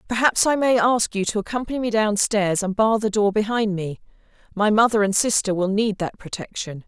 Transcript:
Perhaps I may ask you to accompany me downstairs and bar the door behind me. My mother and sister will need that protection.